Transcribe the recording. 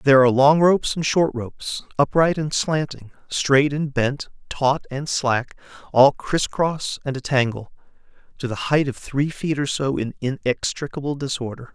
There are long ropes and short ropes, upright and slanting, straight and bent, taut and slack, all crisscross and a tangle, to the height of 3 feet or so in inextricable disorder.